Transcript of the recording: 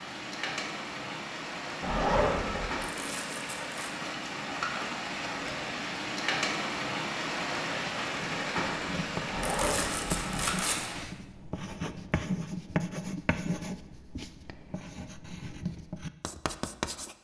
(no speech)